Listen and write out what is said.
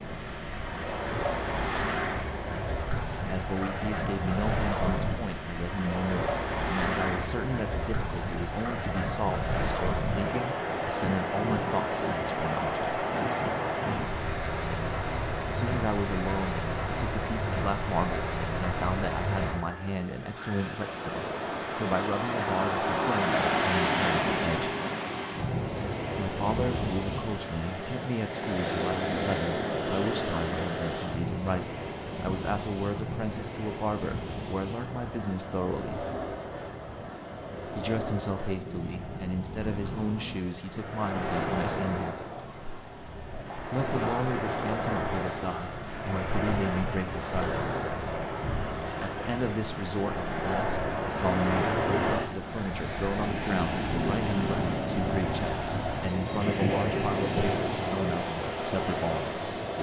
As Boethius gave me no hints on this point, I read him no more, and as I was certain that the difficulty was only to be solved by stress of thinking, I centered all my thoughts on this one object. As soon as I was alone, I took the piece of black marble, and I found that I had to my hand an excellent whetstone, for by rubbing the bars of the stone I obtained a powerful edge. My father, who was a coachman, kept me at school till I was 11, by which time I had learnt to read and write. I was afterwards apprenticed to a barber, where I learnt my business thoroughly. He dressed himself hastily, and instead of his own shoes he took mine the day when I seen him. Left alone with this phantom, I gave a sigh, and my pity made me break the silence. At the end of this resort of the ass I saw nearly 4 pieces of furniture thrown on the ground to the right and left of 2 great chests, and in front of a large pile of papers sewn up into separate volumes.